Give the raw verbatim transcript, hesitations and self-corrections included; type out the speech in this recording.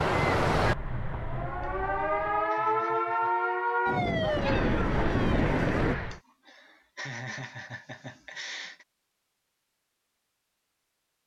(no speech)